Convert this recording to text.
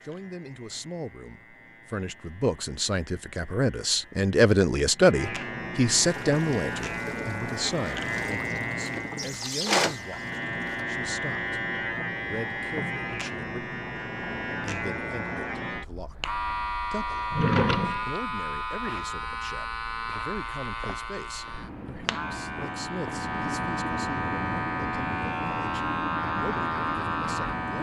showing them into a small room, furnished with books and scientific apparatus, and evidently a study. He set down the lantern, and with a sign, as the young lady watched, she stopped, read carefully what she had written, and then handed it to Locke. Double. An ordinary, everyday sort of a chap, with a very commonplace face. Perhaps, like Smith's, his face concealed remarkable technical knowledge, and nobody would have given him a second glance.